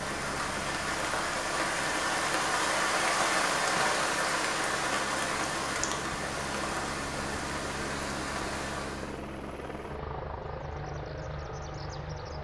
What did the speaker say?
(no speech)